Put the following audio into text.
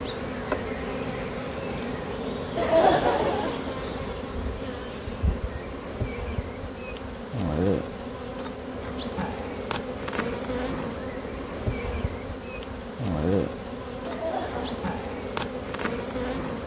Olha.